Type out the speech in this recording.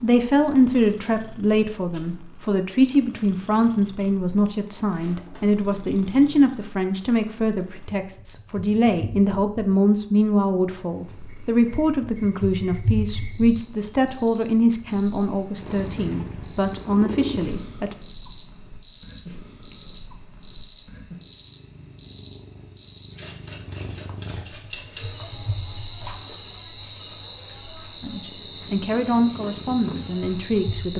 They fell into the trap laid for them, for the treaty between France and Spain was not yet signed, and it was the intention of the French to make further pretexts for delay, in the hope that Mons meanwhile would fall. The report of the conclusion of peace reached the stadtholder in his camp on August 13, but unofficially, and carried on correspondence and intrigues with the